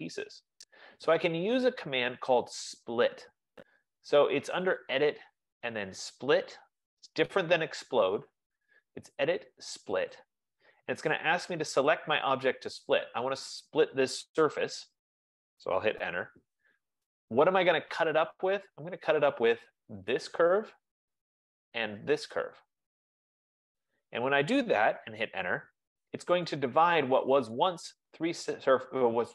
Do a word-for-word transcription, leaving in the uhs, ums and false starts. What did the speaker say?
pieces. So I can use a command called split. So it's under edit and then split. It's different than explode. It's edit, split. And it's going to ask me to select my object to split. I want to split this surface. So I'll hit enter. What am I going to cut it up with? I'm going to cut it up with this curve and this curve. And when I do that and hit enter, it's going to divide what was once three surf was